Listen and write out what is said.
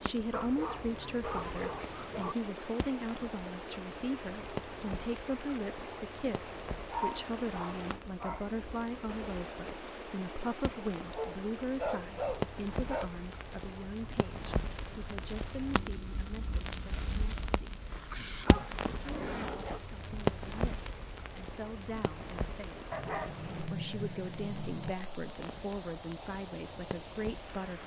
She had almost reached her father, and he was holding out his arms to receive her and take from her lips the kiss which hovered on them like a butterfly on a rosebud, when a puff of wind blew her aside into the arms of a young page who had just been receiving a message from His Majesty. He saw that something was amiss and fell down in a faint, where she would go dancing backwards and forwards and sideways like a great butterfly.